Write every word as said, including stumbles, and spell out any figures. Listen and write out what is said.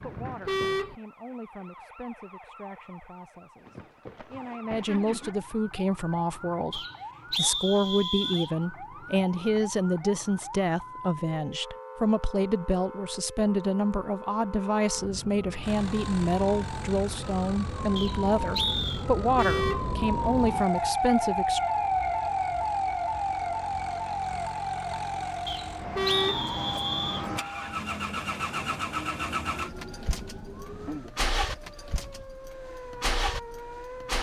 But water came only from expensive extraction processes. And I imagine most of the food came from off-world. The score would be even, and his and the Dissent's death avenged. From a plated belt were suspended a number of odd devices made of hand-beaten metal, drill stone, and lead leather. But water came only from expensive extraction.